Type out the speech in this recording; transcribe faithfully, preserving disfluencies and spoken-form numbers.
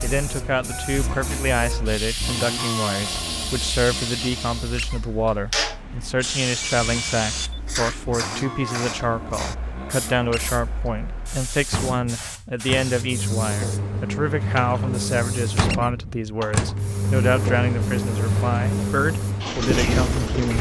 He then took out the two perfectly isolated conducting wires, which served for the decomposition of the water, and searching in his traveling sack, brought forth two pieces of charcoal, cut down to a sharp point, and fixed one at the end of each wire. A terrific howl from the savages responded to these words, no doubt drowning the prisoner's reply, "Bird, or did it come from human